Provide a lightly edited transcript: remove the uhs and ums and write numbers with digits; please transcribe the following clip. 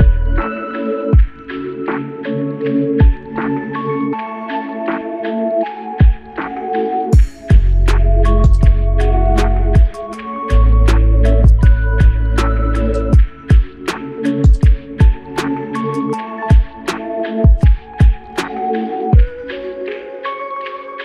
(no speech)